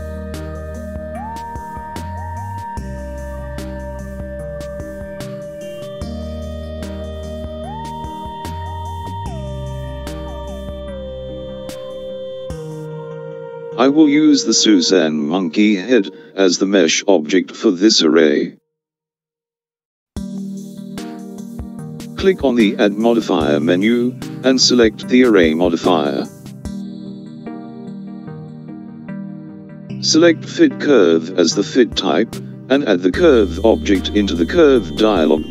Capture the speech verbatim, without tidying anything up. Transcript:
I will use the Suzanne monkey head as the mesh object for this array. Click on the Add Modifier menu, and select the Array modifier. Select Fit Curve as the fit type, and add the curve object into the Curve dialog